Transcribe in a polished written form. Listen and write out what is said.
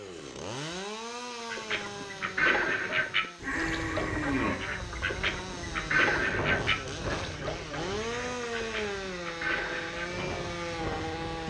(no speech)